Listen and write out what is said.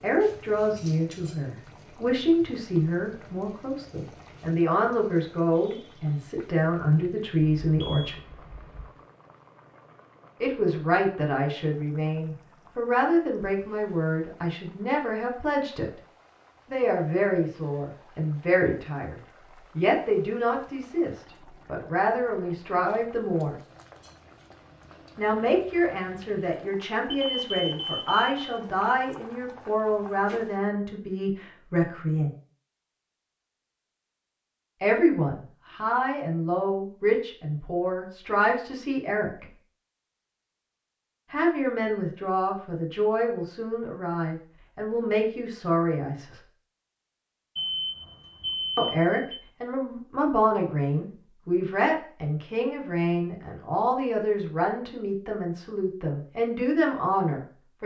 Eric draws near to her, wishing to see her more closely, and the onlookers go and sit down under the trees in the orchard. It was right that I should remain, for rather than break my word I should never have pledged it. They are very sore and very tired, yet they do not desist, but rather only strive the more. Now make your answer that your champion is ready, for I shall die in your quarrel rather than to be recreant." Everyone, high and low, rich and poor, strives to see Eric. "Have your men withdraw, for the joy will soon arrive, and will make you sorry, I suspect." Now Eric and Mabon Guivret and King Ivrain and all the others run to meet them and salute them, and do them honour, for